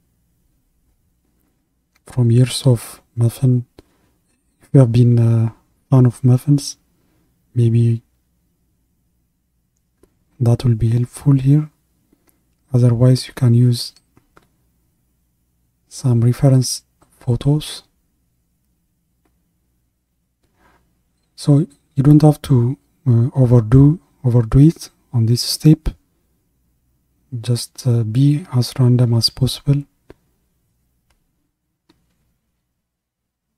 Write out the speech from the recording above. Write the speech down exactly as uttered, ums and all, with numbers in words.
from years of muffin. If you have been a fan of muffins, maybe that will be helpful here. Otherwise, you can use some reference photos. So you don't have to uh, overdo overdo it on this step. Just uh, be as random as possible.